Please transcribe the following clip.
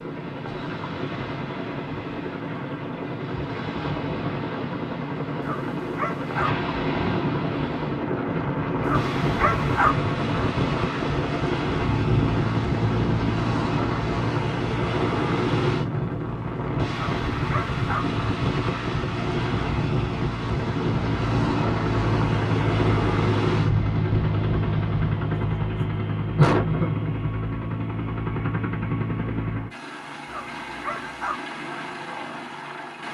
(no speech)